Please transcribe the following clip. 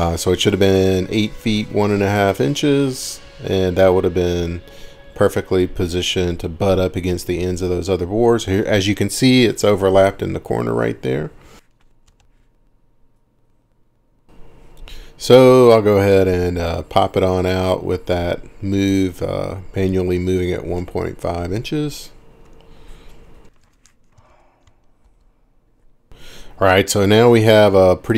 So it should have been 8 feet 1.5 inches, and that would have been perfectly positioned to butt up against the ends of those other boards. Here, as you can see, it's overlapped in the corner right there. So I'll go ahead and pop it on out with that move, manually moving at 1.5 inches. All right, so now we have a pretty